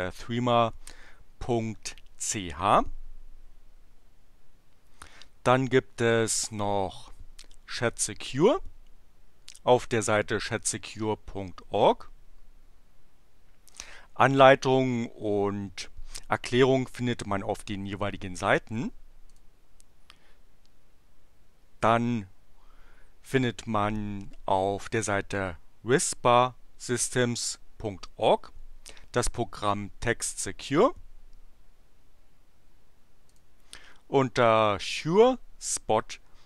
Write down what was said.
threema.ch. Dann gibt es noch ChatSecure auf der Seite chatsecure.org. Anleitungen und Erklärungen findet man auf den jeweiligen Seiten. Dann findet man auf der Seite whispersystems.org das Programm TextSecure. Unter SureSpot